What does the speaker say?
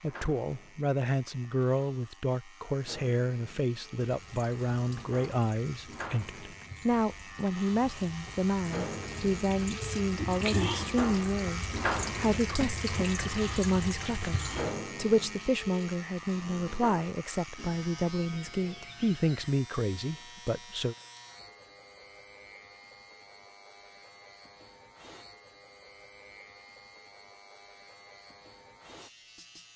A tall, rather handsome girl with dark, coarse hair and a face lit up by round, grey eyes entered. Now, when he met him, the man, who then seemed already extremely weary, had requested him to take him on his crupper, to which the fishmonger had made no reply except by redoubling his gait. He thinks me crazy, but so...